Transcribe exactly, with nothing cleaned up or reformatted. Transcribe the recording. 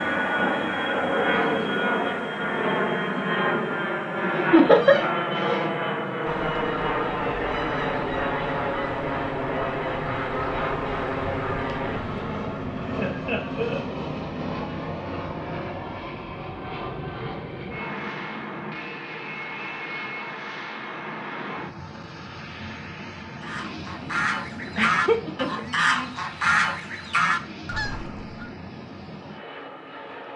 (no speech)